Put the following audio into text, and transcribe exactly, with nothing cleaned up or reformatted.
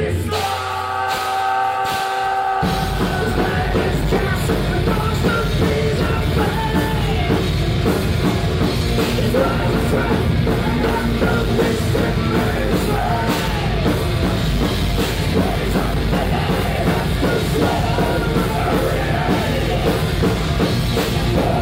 (no speech)